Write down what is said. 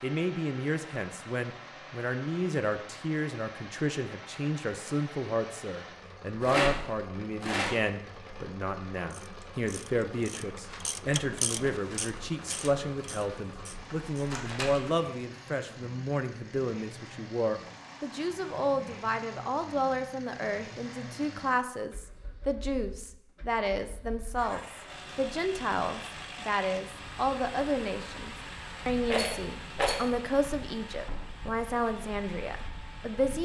It may be in years hence, when our needs and our tears and our contrition have changed our sinful hearts, sir, and wrought our pardon, we may meet again, but not now. Here the fair Beatrix entered from the river, with her cheeks flushing with health, and looking only the more lovely and fresh from the mourning habiliments which she wore. The Jews of old divided all dwellers on the earth into two classes: the Jews, that is, themselves; the Gentiles, that is, all the other nations. On the coast of Egypt lies Alexandria, a busy